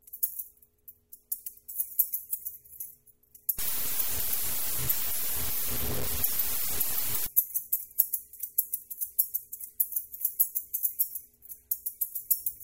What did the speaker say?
(no speech)